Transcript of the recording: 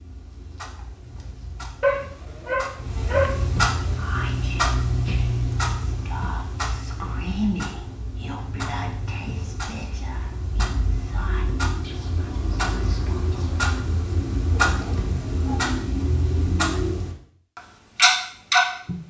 I just stop screaming. Your blood tastes better inside. Stop.